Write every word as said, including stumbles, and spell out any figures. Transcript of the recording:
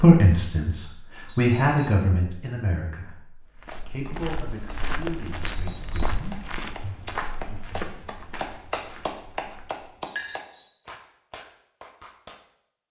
For instance, we have a government in America capable of excluding Great Britain